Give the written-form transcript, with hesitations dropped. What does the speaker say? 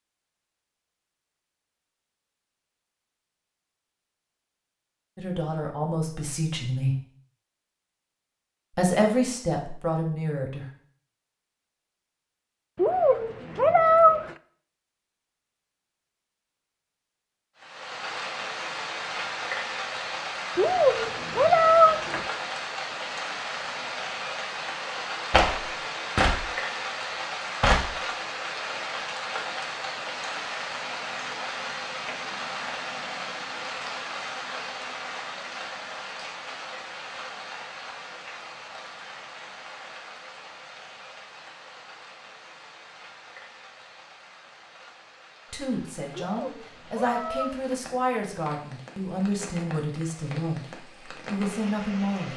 said her daughter almost beseechingly, as every step brought him nearer to her. Hello! Hello! Too, said John, as I came through the squire's garden. You understand what it is to love. You will say nothing more.